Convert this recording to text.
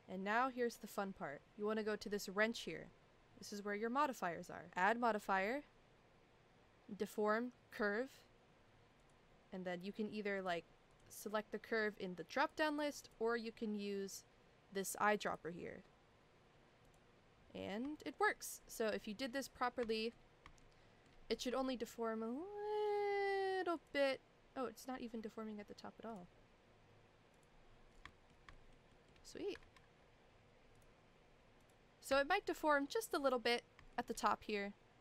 And now here's the fun part. You want to go to this wrench here. This is where your modifiers are. Add modifier, deform, curve, and then you can either like select the curve in the drop-down list, or you can use this eyedropper here. And it works. So if you did this properly, it should only deform a little bit. Oh, it's not even deforming at the top at all. Sweet. So it might deform just a little bit at the top here,